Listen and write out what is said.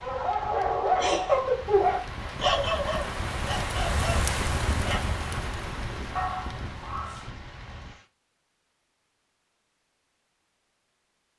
(no speech)